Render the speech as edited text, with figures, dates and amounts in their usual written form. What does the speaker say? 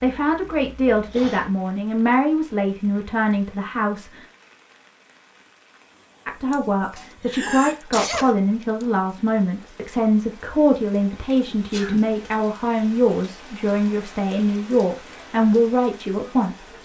They found a great deal to do that morning, and Mary was late in returning to the house, back to her work, that she quite forgot Colin until the last moment. Extends a cordial invitation to you to make our home yours during your stay in New York, and will write you at once.